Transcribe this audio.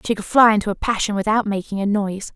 She could fly into a passion without making a noise.